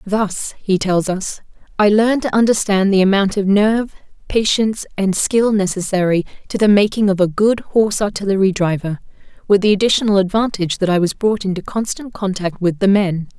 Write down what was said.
Thus, he tells us, I learned to understand the amount of nerve, patience, and skill necessary to the making of a good horse artillery driver, with the additional advantage that I was brought into constant contact with the men.